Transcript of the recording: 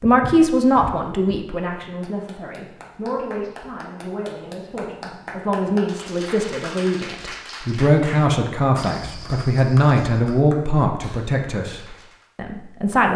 The Marquise was not one to weep when action was necessary, nor to waste time in bewailing a misfortune, as long as means still existed of relieving it. We broke house at Carfax, but we had night and a walled park to protect us. And silence.